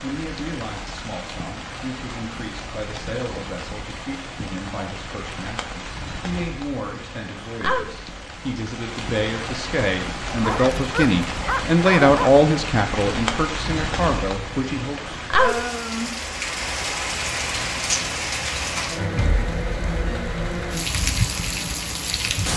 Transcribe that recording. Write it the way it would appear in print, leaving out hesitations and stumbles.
When he had realized the small sum, which was increased by the sale of a vessel bequeathed to him by his first master, he made more extended voyages. He visited the Bay of Biscay and the Gulf of Guinea, and laid out all his capital in purchasing a cargo which he hoped